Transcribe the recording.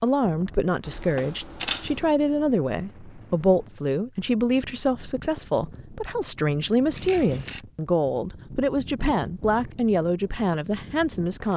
Alarmed, but not discouraged, she tried it another way. A bolt flew, and she believed herself successful. But how strangely mysterious! Gold, but it was Japan, black and yellow Japan of the handsomest kind.